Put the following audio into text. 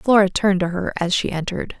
Flora turned to her as she entered.